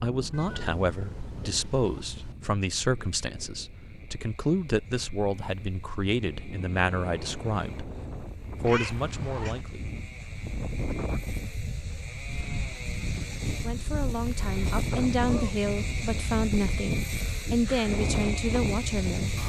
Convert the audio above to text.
I was not, however, disposed, from these circumstances, to conclude that this world had been created in the manner I described, for it is much more likely. Went for a long time up and down the hill, but found nothing, and then returned to the watermill.